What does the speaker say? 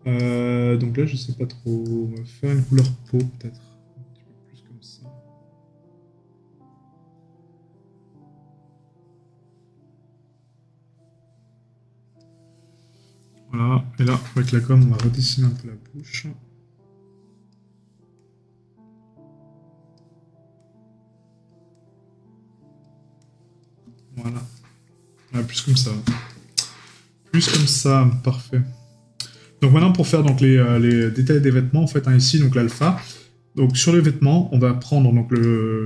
Donc là, je sais pas trop. On va faire une couleur peau, peut-être. Un petit peu plus comme ça. Voilà. Et là, avec la gomme, on va redessiner un peu la bouche. Voilà. Ouais, plus comme ça. Plus comme ça, parfait. Donc maintenant pour faire donc, les détails des vêtements, en fait, hein, ici donc l'alpha. Donc sur les vêtements, on va prendre donc le